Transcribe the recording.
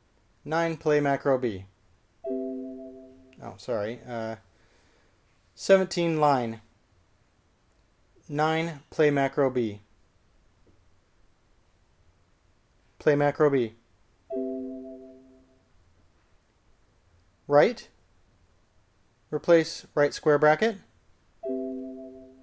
9, play macro B. Oh, sorry. 17, line. 9, play macro B. Play macro B. Right. Replace right square bracket.